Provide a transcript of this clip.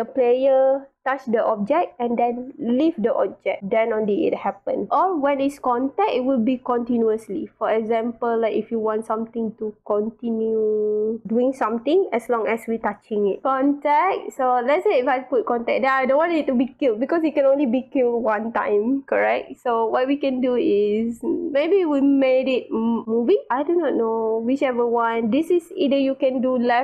The player touch the object and then leave the object, then only it happens. Or when it's contact, it will be continuously. For example, like if you want something to continue doing something as long as we're touching it. Contact, so let's say if I put contact, then I don't want it to be killed because it can only be killed one time, correct? So what we can do is, maybe we made it moving. I do not know, whichever one. This is either you can do left